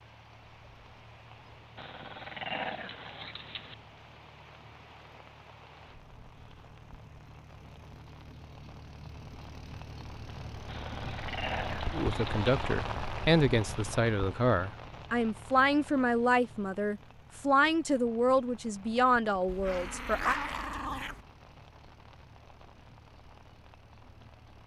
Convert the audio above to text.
With the conductor, and against the side of the car. I am flying for my life, Mother. Flying to the world which is beyond all worlds, for